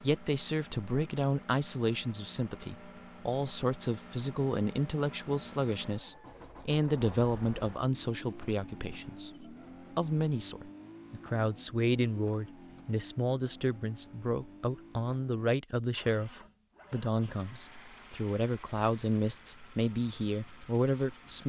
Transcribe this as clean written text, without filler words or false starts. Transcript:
yet they serve to break down isolations of sympathy, all sorts of physical and intellectual sluggishness, and the development of unsocial preoccupations, of many sorts. The crowd swayed and roared, and a small disturbance broke out on the right of the sheriff. The dawn comes, through whatever clouds and mists may be here, or whatever